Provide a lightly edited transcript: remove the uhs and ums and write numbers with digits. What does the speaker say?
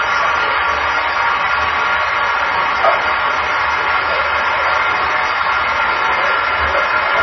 (no speech)